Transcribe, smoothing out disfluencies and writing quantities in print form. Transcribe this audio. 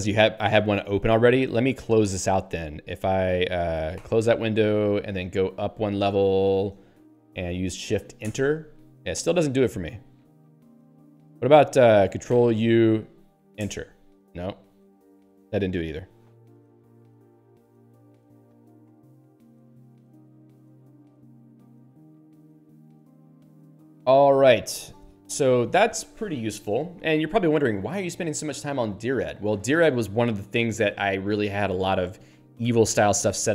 I have one open already. Let me close this out then. If I close that window and then go up one level and use Shift Enter, it still doesn't do it for me. What about Control U, Enter? No, that didn't do it either. All right. So that's pretty useful. And you're probably wondering, why are you spending so much time on Dired? Well, Dired was one of the things that I really had a lot of evil style stuff set